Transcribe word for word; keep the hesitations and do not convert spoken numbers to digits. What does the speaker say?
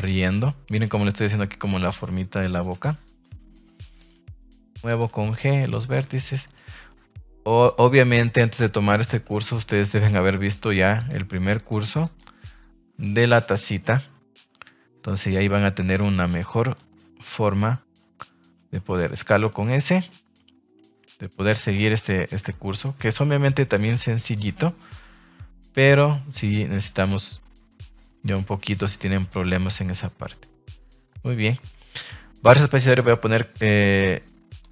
riendo. Miren cómo le estoy haciendo aquí como la formita de la boca. Muevo con G los vértices. O, obviamente antes de tomar este curso ustedes deben haber visto ya el primer curso de la tacita. Entonces ahí van a tener una mejor forma de poder, escalo con S, de poder seguir este, este curso, que es obviamente también sencillito, pero si necesitamos ya un poquito si tienen problemas en esa parte. Muy bien. Barras especiales voy a poner eh,